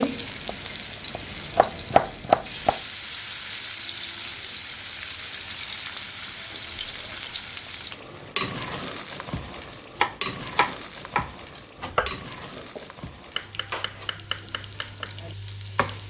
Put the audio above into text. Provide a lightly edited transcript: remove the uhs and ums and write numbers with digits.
(no speech)